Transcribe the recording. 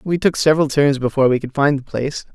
We took several turns before we could find the place.